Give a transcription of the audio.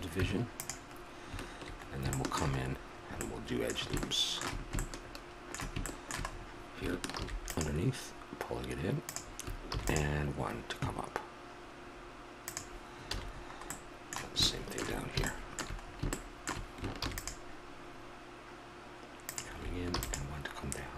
division, and then we'll come in and we'll do edge loops here underneath, pulling it in, and one to come up. Same thing down here. Coming in and one to come down.